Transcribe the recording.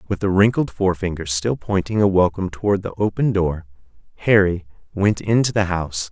With the wrinkled forefinger still pointing a welcome toward the open door, Harry went into the house